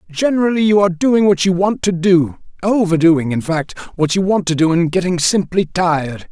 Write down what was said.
Generally you are doing what you want to do. Overdoing, in fact, what you want to do and getting simply tired.